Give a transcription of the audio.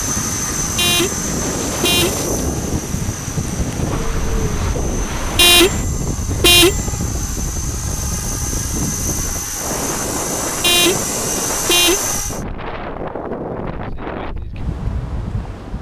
(no speech)